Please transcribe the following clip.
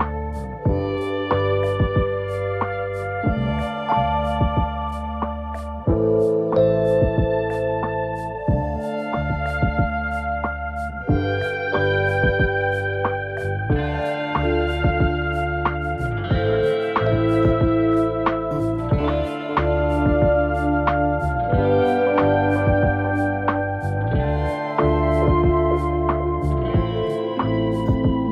(no speech)